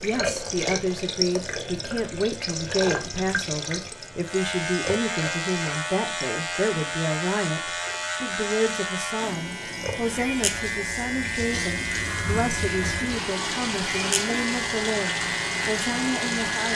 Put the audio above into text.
Yes, the others agreed. We can't wait till the day of the Passover. If we should do anything to him on that day, there would be a riot. The words of the psalm, Hosanna to the Son of David. Blessed is he that cometh in the name of the Lord. Hosanna in the highest.